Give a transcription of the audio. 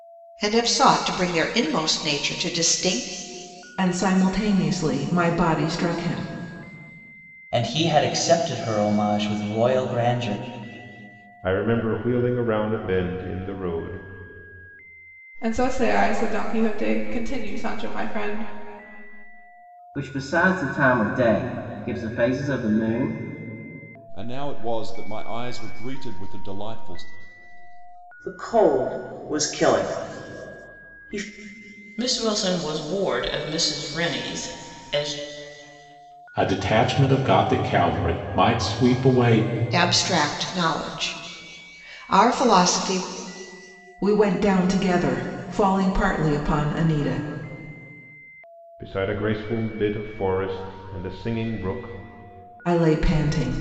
and have sought to bring their inmost nature to distinct, and simultaneously my body struck him. And he had accepted her homage with royal grandeur. I remember wheeling around a bend in the road. And so say I, said Don Quixote, continue, Sancho, my friend. Which besides the time of day, gives the phases of the moon. And now it was that my eyes were greeted with the delightful. The cold was killing. Miss Wilson was ward of Mrs. Rennie's, as a detachment of Gothic cavalry might sweep away abstract knowledge. Our philosophy. We went down together, falling partly upon Anita. Beside a graceful bit of forest and a singing brook, I lay panting.